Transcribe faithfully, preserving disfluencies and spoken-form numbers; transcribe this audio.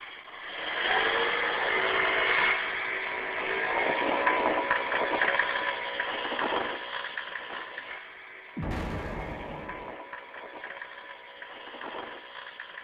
(no speech)